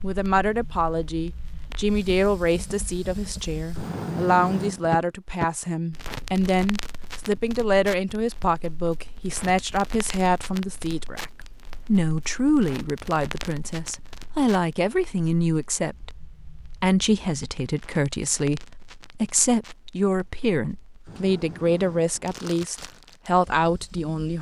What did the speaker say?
With a muttered apology, Jimmie Dale raised the seat of his chair, allowing this ladder to pass him, and then, slipping the letter into his pocketbook, he snatched up his hat from the seat rack. "No, truly," replied the princess. "I like everything in you except—" and she hesitated courteously, "except your appearance." Play the greater risk at least, held out the only